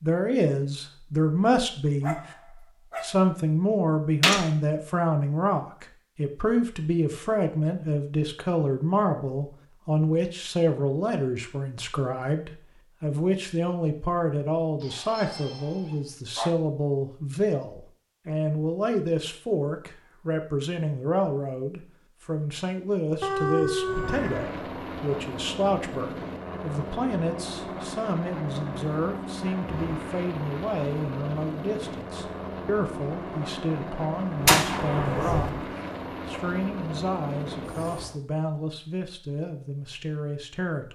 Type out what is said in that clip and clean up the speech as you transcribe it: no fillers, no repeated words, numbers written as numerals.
there must be something more behind that frowning rock. It proved to be a fragment of discolored marble on which several letters were inscribed, of which the only part at all decipherable was the syllable "vil." And we'll lay this fork, representing the railroad, from St. Louis to this potato, which is Slouchburg. Of the planets, some, it was observed, seemed to be fading away in remote distance. Fearful, he stood upon an icebound rock, straining his eyes across the boundless vista of the mysterious territory.